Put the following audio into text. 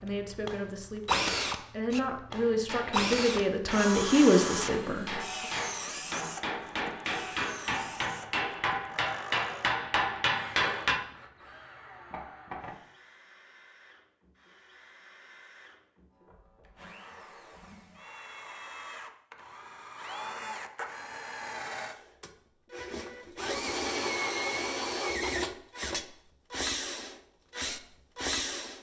and they had spoken of the sleeper. It had not really struck him vividly at the time that he was the sleeper.